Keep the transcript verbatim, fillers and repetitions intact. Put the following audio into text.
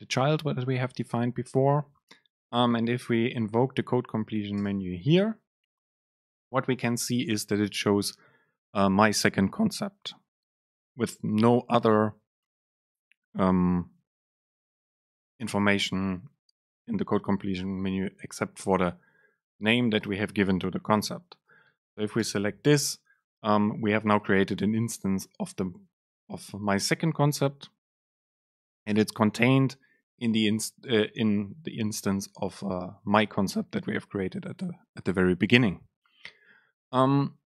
the child that we have defined before. Um, and if we invoke the code completion menu here, what we can see is that it shows uh, my second concept with no other um, information in the code completion menu except for the name that we have given to the concept. So if we select this, um, we have now created an instance of the of my second concept, and it's contained in the inst uh, in the instance of uh, my concept that we have created at the at the very beginning. Um,